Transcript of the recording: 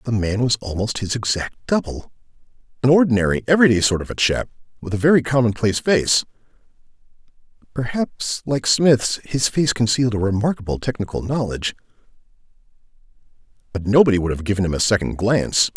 the man was almost his exact double. An ordinary, everyday sort of a chap, with a very commonplace face. Perhaps, like Smith's, his face concealed a remarkable technical knowledge. But nobody would have given him a second glance.